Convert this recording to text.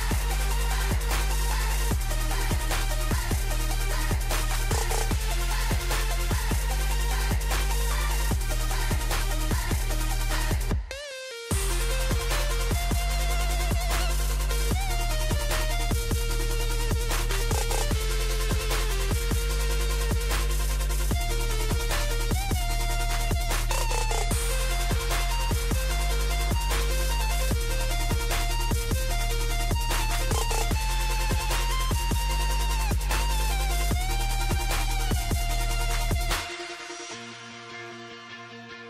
(no speech)